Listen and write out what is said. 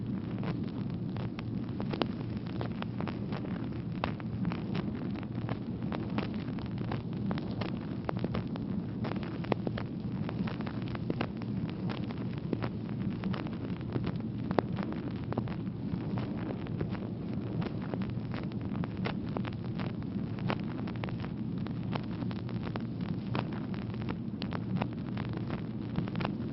(no speech)